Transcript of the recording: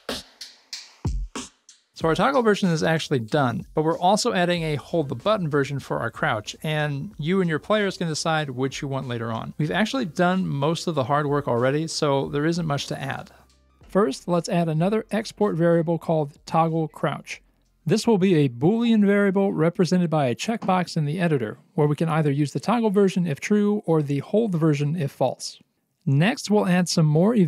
So our toggle version is actually done, but we're also adding a hold the button version for our crouch, and you and your players can decide which you want later on. We've actually done most of the hard work already, so there isn't much to add. First, let's add another export variable called toggle crouch. This will be a Boolean variable represented by a checkbox in the editor, where we can either use the toggle version if true or the hold version if false. Next, we'll add some more